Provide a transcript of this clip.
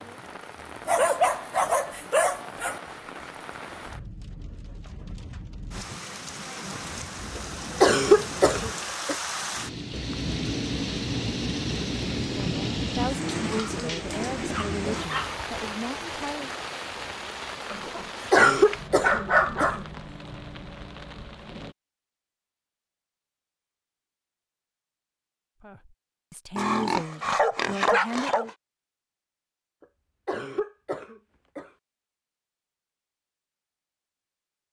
Thousands of years ago, the Arabs had a religion that was not entirely... It's 10 years old. You are to hand it over.